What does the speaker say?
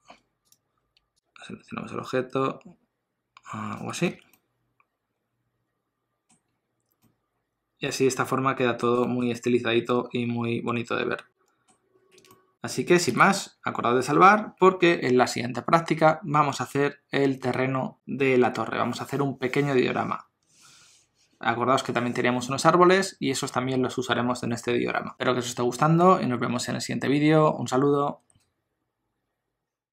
seleccionamos el objeto, algo así. Y así de esta forma queda todo muy estilizadito y muy bonito de ver. Así que sin más, acordaos de salvar porque en la siguiente práctica vamos a hacer el terreno de la torre. Vamos a hacer un pequeño diorama. Acordaos que también teníamos unos árboles y esos también los usaremos en este diorama. Espero que os esté gustando y nos vemos en el siguiente vídeo. Un saludo.